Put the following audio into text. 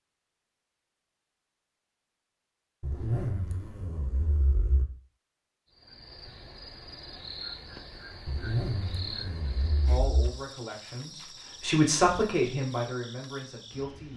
All old recollections. She would supplicate him by the remembrance of guilty